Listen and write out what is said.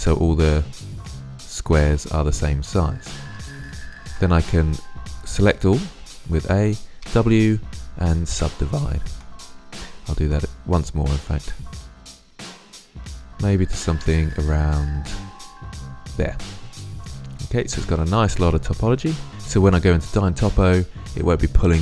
so all the squares are the same size. Then I can select all with A, W, and subdivide. I'll do that once more, in fact. Maybe to something around there. Okay, so it's got a nice lot of topology. So when I go into Dyn Topo, it won't be pulling